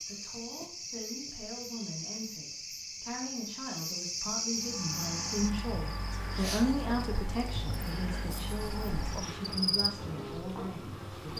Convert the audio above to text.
A tall, thin, pale woman entered, carrying a child that was partly hidden by a thin shawl, their only outer protection against the chill wind that should be blustery all day.